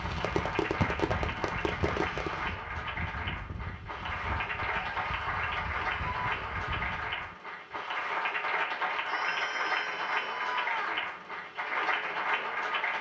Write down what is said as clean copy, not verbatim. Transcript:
(no speech)